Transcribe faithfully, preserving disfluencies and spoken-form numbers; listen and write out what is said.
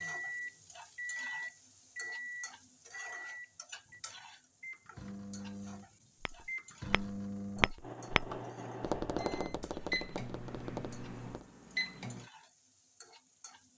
(no speech)